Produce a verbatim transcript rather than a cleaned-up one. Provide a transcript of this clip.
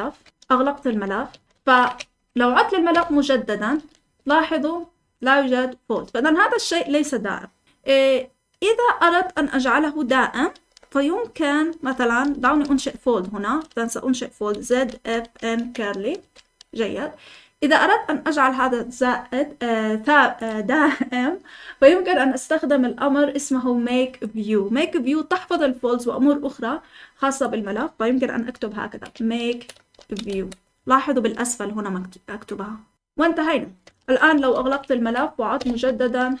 أغلقت الملف. فلو عدت للملف مجددا لاحظوا لا يوجد فولت، فإذا هذا الشيء ليس دائم. إيه إذا أردت أن أجعله دائم فيمكن مثلا دعوني أنشئ فولد هنا، إذا سأنشئ فولد زد اف ان كيرلي. جيد. إذا أردت أن أجعل هذا زائد آه دائم فيمكن أن أستخدم الأمر اسمه make view. make view تحفظ الفولدز وأمور أخرى خاصة بالملف، فيمكن أن أكتب هكذا make view. لاحظوا بالأسفل هنا أكتبها وانتهينا. الآن لو أغلقت الملف وعدت مجددا